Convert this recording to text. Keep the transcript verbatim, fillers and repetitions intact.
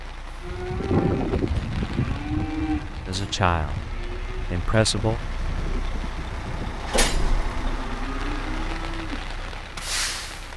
As a child, impressible,